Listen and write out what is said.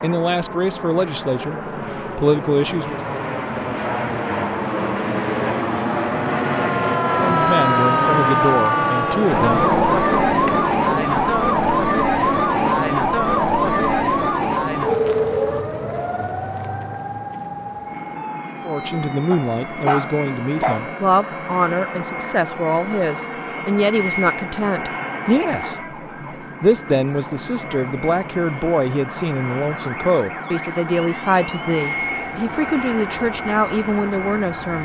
In the last race for legislature, political issues were men were in front of the door, and two of them into the moonlight and was going to meet him. Love, honor, and success were all his, and yet he was not content. Yes. This, then, was the sister of the black-haired boy he had seen in the Lonesome Cove. As I daily sighed to thee. He frequented the church now even when there were no sermons.